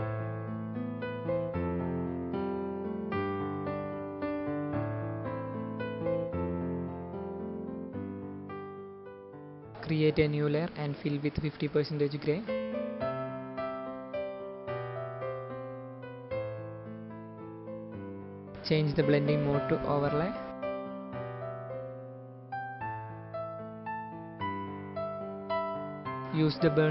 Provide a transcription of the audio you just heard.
Create a new layer and fill with 50% gray. Change the blending mode to overlay. Use the burn